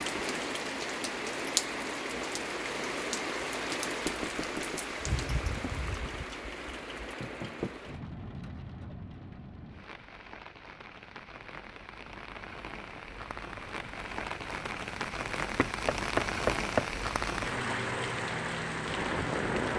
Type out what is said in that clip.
(no speech)